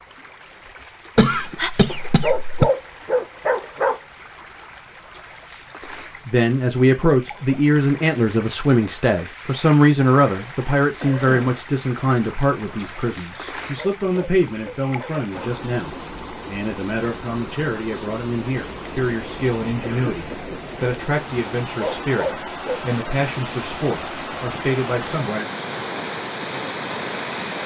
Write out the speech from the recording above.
Then, as we approached, the ears and antlers of a swimming stag. For some reason or other, the pirate seemed very much disinclined to part with these prisoners. He slipped on the pavement and fell in front of me just now. And as a matter of common charity, I brought him in here. Superior skill and ingenuity that attract the adventurous spirit, and the passion for sport are stated by some writers.